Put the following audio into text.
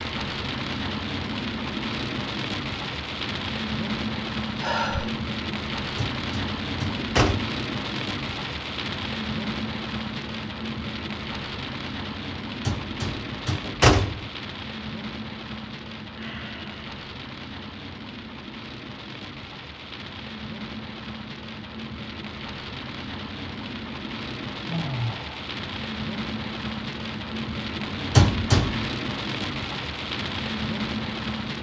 (no speech)